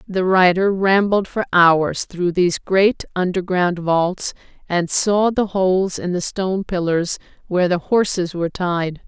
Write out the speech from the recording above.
The writer rambled for hours through these great underground vaults and saw the holes in the stone pillars where the horses were tied.